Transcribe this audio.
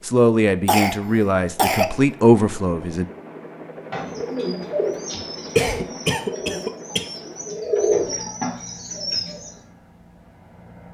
Slowly, I began to realize the complete overflow of his